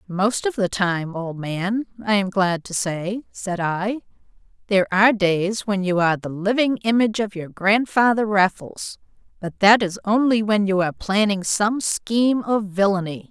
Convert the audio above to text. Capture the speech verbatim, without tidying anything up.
Most of the time, old man, I am glad to say, said I. There are days when you are the living image of your grandfather Raffles, but that is only when you are planning some scheme of villainy.